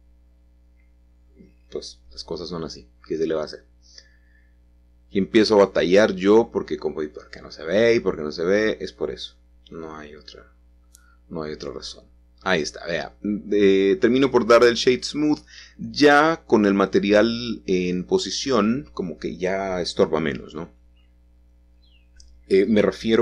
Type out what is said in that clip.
pues las cosas son así. ¿Qué se le va a hacer? Y empiezo a batallar yo porque no se ve, y porque no se ve, es por eso. No hay otra razón. Ahí está, vea. Termino por dar el Shade Smooth. Ya con el material en posición, como que ya estorba menos, ¿no? Me refiero